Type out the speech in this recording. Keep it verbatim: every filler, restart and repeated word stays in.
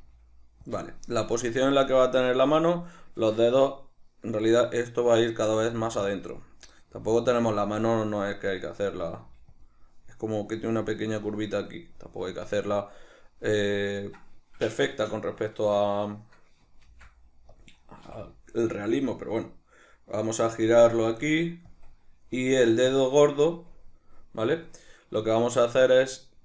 Vale, la posición en la que va a tener la mano, los dedos, en realidad esto va a ir cada vez más adentro. Tampoco tenemos la mano, no es que hay que hacerla, es como que tiene una pequeña curvita aquí, tampoco hay que hacerla eh, perfecta con respecto a, a el realismo, pero bueno, vamos a girarlo aquí y el dedo gordo, ¿vale? Lo que vamos a hacer es